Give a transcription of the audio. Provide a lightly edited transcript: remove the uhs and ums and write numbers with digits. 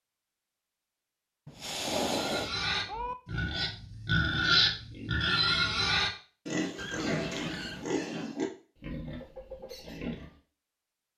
(no speech)